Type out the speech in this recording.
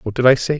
What did I say?